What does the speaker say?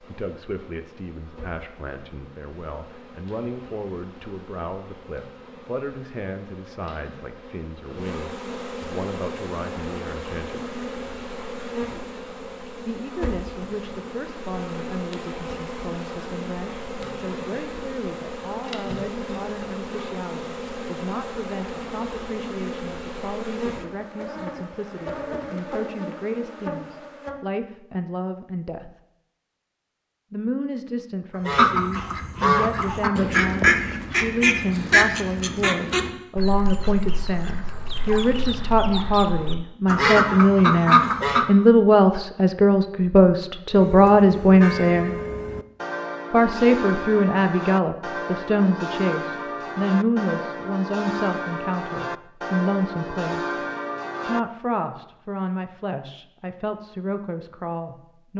He tugged swiftly at Stephen's ash plant in farewell, and running forward to a brow of the cliff, fluttered his hands at his sides like fins or wings, as one about to rise in the air enchanted. The eagerness with which the first volume of Emily Dickinson's poems has been read shows very clearly that all our alleged modern artificiality does not prevent a prompt appreciation of the qualities of directness and simplicity in approaching the greatest themes, life and love and death. The moon is distant from the sea, and yet with amber hands she leads him docile as a boy along the pointed sands. Your riches taught me poverty, myself a millionaire, in little wealths as girls could boast, till broad as Buenos Aires. Far safer through an abbey gallop, the stones the chase, than moonless one's own self encounter, in lonesome place. Not frost, for on my flesh I felt siroco's crawl,